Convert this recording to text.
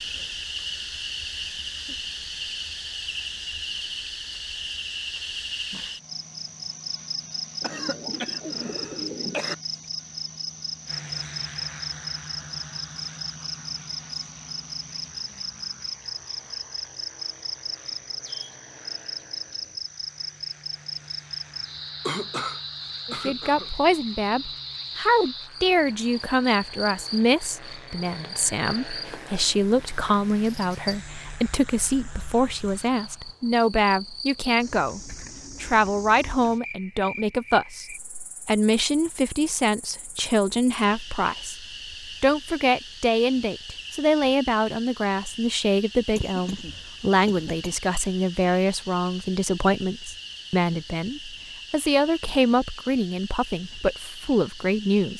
If you'd got poisoned, Bab, how dared you come after us, miss? Demanded Sam, as she looked calmly about her and took a seat before she was asked. No, Bab, you can't go. Travel right home and don't make a fuss. Admission 50 cents, children half price. Don't forget day and date. So they lay about on the grass in the shade of the big elm, languidly discussing their various wrongs and disappointments, demanded Ben, as the other came up grinning and puffing, but full of great news.